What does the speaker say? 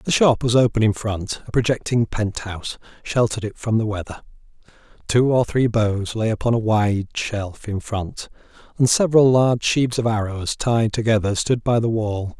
The shop was open in front. A projecting penthouse sheltered it from the weather. 2 or 3 bows lay upon a wide shelf in front, and several large sheaves of arrows tied together stood by the wall.